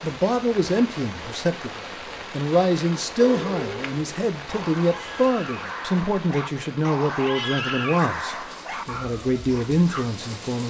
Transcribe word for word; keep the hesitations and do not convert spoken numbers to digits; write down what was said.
The bottle was emptying perceptibly and rising still higher, and his head tilting yet farther. It's important that you should know what the old gentleman was. He had a great deal of influence in forming